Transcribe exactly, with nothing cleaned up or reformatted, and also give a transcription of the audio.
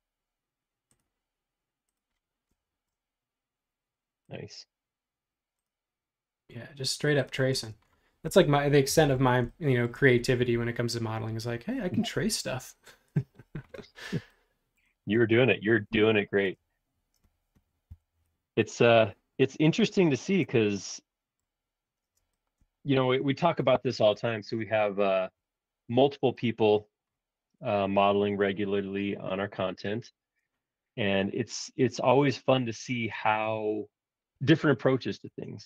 Nice. Yeah, just straight up tracing. That's like my the extent of my you know creativity when it comes to modeling is like, hey, I can trace stuff. You're doing it. You're doing it great. It's uh it's interesting to see because you know we, we talk about this all the time. So we have uh multiple people uh modeling regularly on our content, and it's it's always fun to see how different approaches to things.